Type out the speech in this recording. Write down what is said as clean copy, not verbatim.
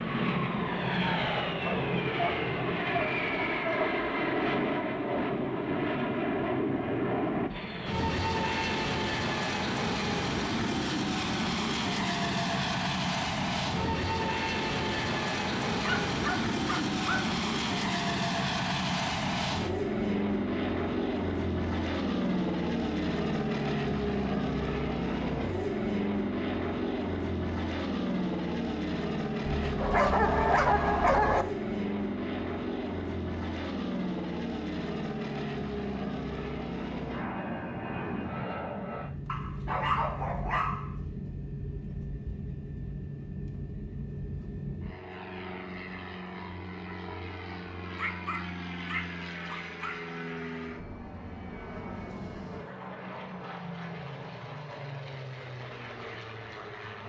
(no speech)